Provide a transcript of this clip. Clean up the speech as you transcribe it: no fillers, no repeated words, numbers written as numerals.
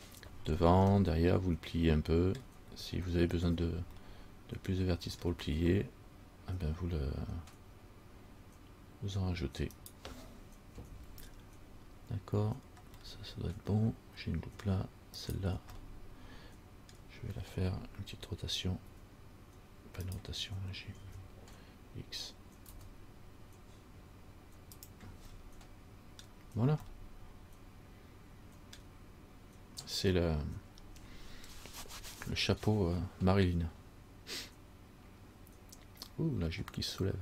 Devant, derrière, vous le pliez un peu. Si vous avez besoin de plus de vertices pour le plier, eh bien vous en rajoutez. D'accord, ça doit être bon. J'ai une loupe là, celle-là. Je vais la faire une petite rotation. Pas une rotation, j'ai X. Voilà. C'est le chapeau Marilyn. Ouh, la jupe qui se soulève.